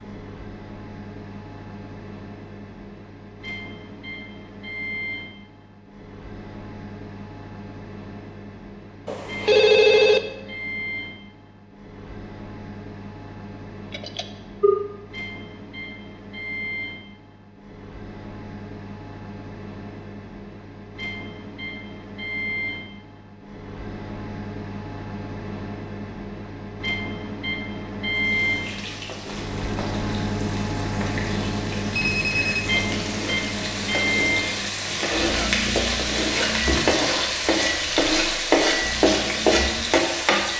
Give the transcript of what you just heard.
(no speech)